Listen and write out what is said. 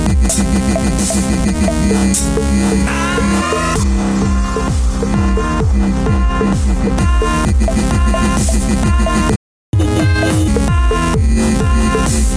(no speech)